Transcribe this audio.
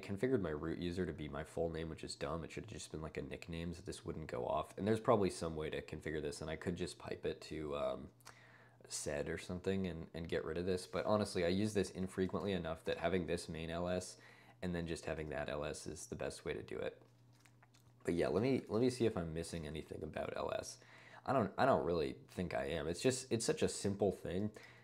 configured my root user to be my full name, which is dumb. It should have just been like a nickname so this wouldn't go off. And there's probably some way to configure this, and I could just pipe it to sed or something and get rid of this. But honestly, I use this infrequently enough that having this main ls and then just having that ls is the best way to do it. But yeah, let me see if I'm missing anything about ls. I don't really think I am. It's such a simple thing.